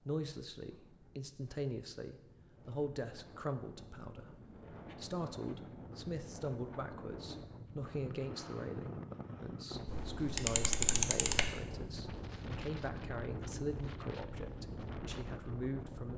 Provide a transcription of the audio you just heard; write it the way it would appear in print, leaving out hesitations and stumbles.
Noiselessly, instantaneously, the whole desk crumbled to powder. Startled, Smith stumbled backwards, knocking against the railings, scrutinized the conveyor operators, and came back carrying the cylindrical object which he had removed from